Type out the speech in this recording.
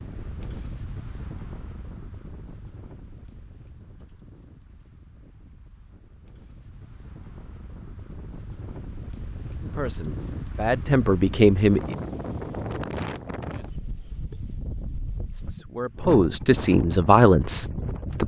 Bad temper became him. Were opposed to scenes of violence. The